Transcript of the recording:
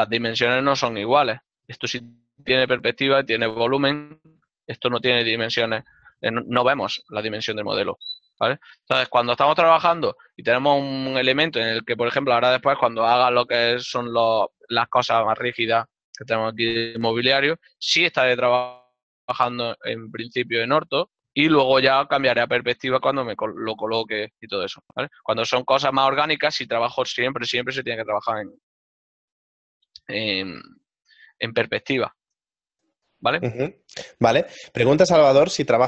las dimensiones no son iguales. Esto sí tiene perspectiva, tiene volumen, esto no tiene dimensiones, no vemos la dimensión del modelo, ¿vale? Entonces, cuando estamos trabajando y tenemos un elemento en el que, por ejemplo, ahora después, cuando haga lo que son las cosas más rígidas que tenemos aquí de mobiliario, sí estaré trabajando en principio en orto y luego ya cambiaré a perspectiva cuando me lo coloque y todo eso, ¿vale? Cuando son cosas más orgánicas, si trabajo siempre se tiene que trabajar en perspectiva, ¿vale? Vale. Pregunta Salvador si trabaja